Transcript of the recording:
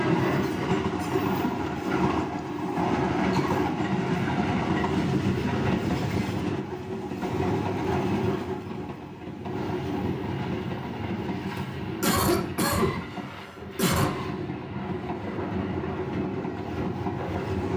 (no speech)